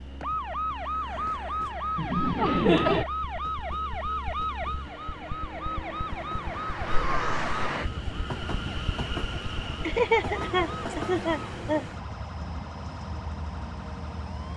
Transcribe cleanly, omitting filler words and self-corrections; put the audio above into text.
(no speech)